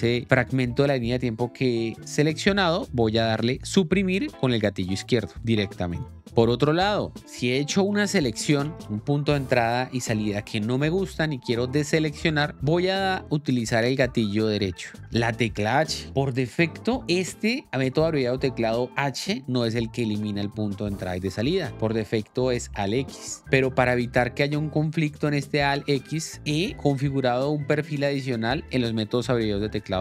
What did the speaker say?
este fragmento de la línea de tiempo que he seleccionado, voy a darle suprimir con el gatillo izquierdo directamente. Por otro lado, si he hecho una selección, un punto de entrada y salida que no me gustan y quiero deseleccionar, voy a utilizar el gatillo derecho. La tecla H. Por defecto, este método abreviado teclado H no es el que elimina el punto de entrada y de salida. Por defecto es Alt X. Pero para evitar que haya un conflicto en este Alt X, he configurado un perfil adicional en los métodos abreviados de teclado